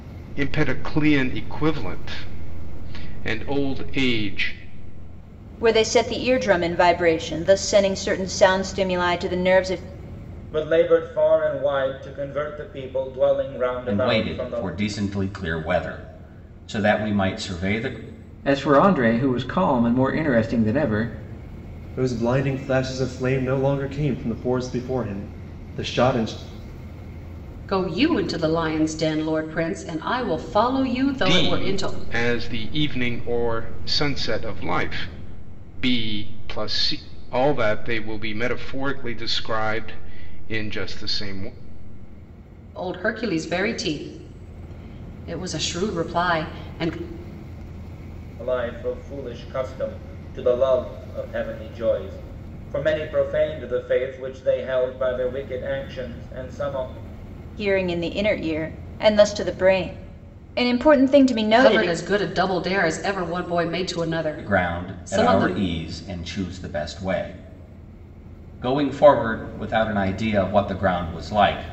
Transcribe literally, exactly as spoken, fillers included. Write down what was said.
Empedoclean equivalent, and old age. Where they set the eardrum in vibration, thus sending certain sound stimuli to the nerves of... But labored far and wide to convert the people dwelling round about, and waited from the... for decently clear weather, so that we might survey the... As for Andre, who was calm and more interesting than ever, those blinding flashes of flame no longer came from the forest before him. The shot and... Go you into the lion's den, Lord Prince, and I will follow you, though D, it were into... as the evening or sunset of life. B plus C. All that they will be metaphorically described in just the same way. Old Hercules' very teeth. It was a shrewd reply, and... a life of foolish custom to the love of heavenly joys. For many profaned the faith which they held by their wicked actions, and some of... hearing in the inner ear, and thus to the brain. An important thing to be noted... covered as good a double dare as ever one boy made to another. The ground at some our ease, and choose the best way. Going forward without an idea of what the ground was like,